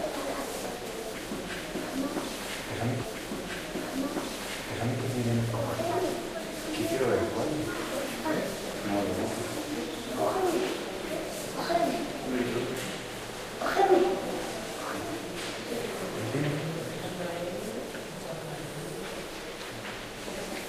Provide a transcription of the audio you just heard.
(no speech)